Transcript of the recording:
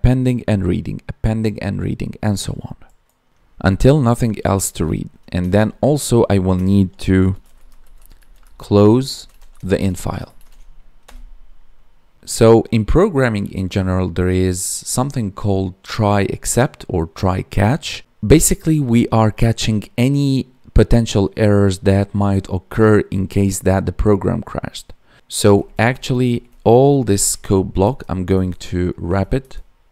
appending and reading, and so on, until nothing else to read. And then also I will need to close the in file. So in programming in general, there is something called try except or try catch. Basically, we are catching any potential errors that might occur in case that the program crashed. So actually all this code block, I'm going to wrap it